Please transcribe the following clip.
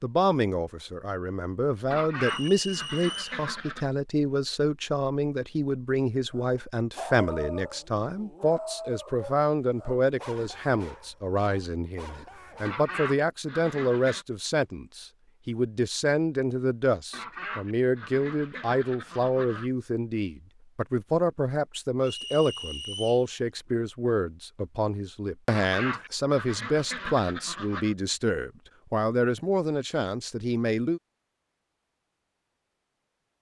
The bombing officer, I remember, vowed that Mrs. Blake's hospitality was so charming that he would bring his wife and family next time. Thoughts as profound and poetical as Hamlet's arise in him, and but for the accidental arrest of sentence, he would descend into the dust, a mere gilded, idle flower of youth indeed, but with what are perhaps the most eloquent of all Shakespeare's words upon his lip. On the other hand, some of his best plants will be disturbed, while there is more than a chance that he may lose